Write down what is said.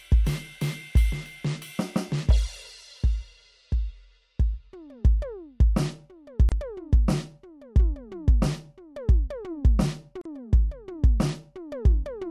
(no speech)